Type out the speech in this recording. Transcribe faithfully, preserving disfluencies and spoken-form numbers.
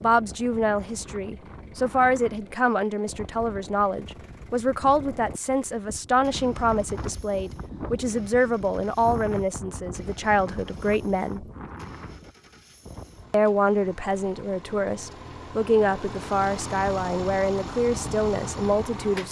Bob's juvenile history, so far as it had come under Mister Tulliver's knowledge, was recalled with that sense of astonishing promise it displayed, which is observable in all reminiscences of the childhood of great men. There wandered a peasant or a tourist, looking up at the far skyline where in the clear stillness a multitude of